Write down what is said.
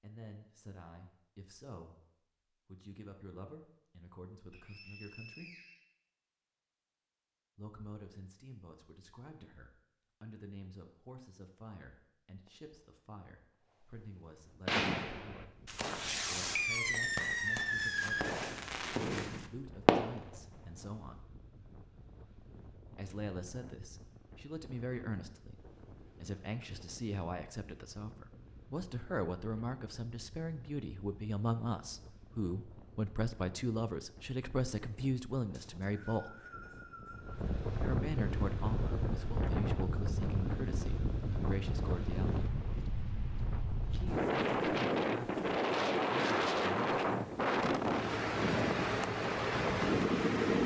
And then, said I, if so, would you give up your lover in accordance with the custom of your country? Locomotives and steamboats were described to her under the names of horses of fire and ships of fire. Printing was letters of war. Boot of giants, and so on. As Layla said this, she looked at me very earnestly, as if anxious to see how I accepted this offer. Was to her what the remark of some despairing beauty would be among us, who, when pressed by two lovers, should express a confused willingness to marry both. Her manner toward Alma was full of the usual Kosekin courtesy and gracious cordiality.